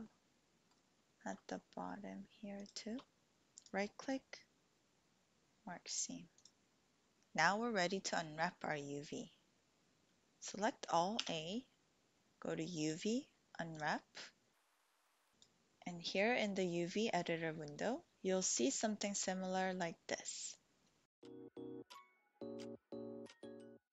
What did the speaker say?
at the bottom here too. Right click, mark seam. Now we're ready to unwrap our UV. Select all A, go to UV, unwrap, and here in the UV editor window, you'll see something similar like this.